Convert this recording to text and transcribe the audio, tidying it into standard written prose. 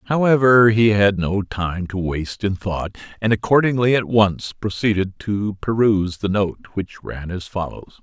However, he had no time to waste in thought, and accordingly at once proceeded to peruse the note, which ran as follows.